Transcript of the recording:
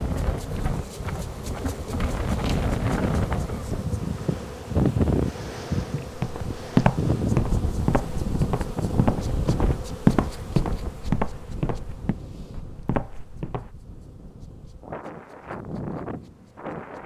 (no speech)